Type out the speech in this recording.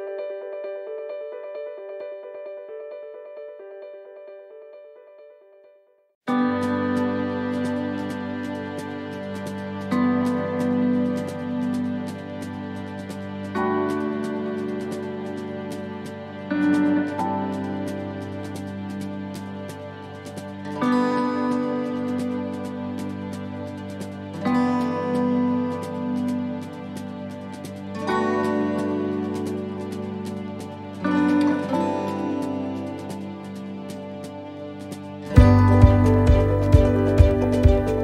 (no speech)